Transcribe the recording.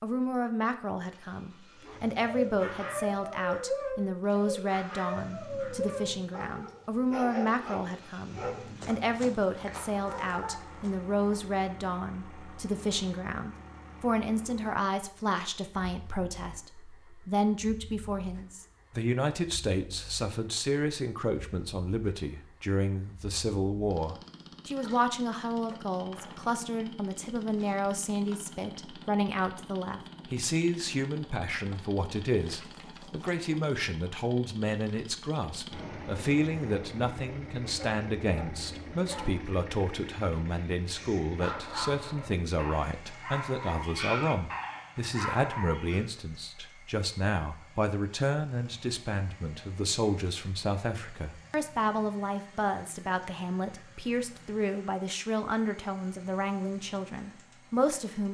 A rumor of mackerel had come, and every boat had sailed out in the rose-red dawn to the fishing ground. A rumor of mackerel had come, and every boat had sailed out in the rose-red dawn to the fishing ground. For an instant her eyes flashed defiant protest, then drooped before his. The United States suffered serious encroachments on liberty during the Civil War. She was watching a huddle of gulls clustered on the tip of a narrow sandy spit running out to the left. He sees human passion for what it is, a great emotion that holds men in its grasp, a feeling that nothing can stand against. Most people are taught at home and in school that certain things are right and that others are wrong. This is admirably instanced just now by the return and disbandment of the soldiers from South Africa. The first babble of life buzzed about the hamlet, pierced through by the shrill undertones of the wrangling children, most of whom